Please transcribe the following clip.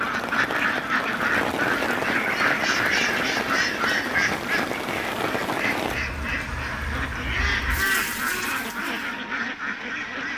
(no speech)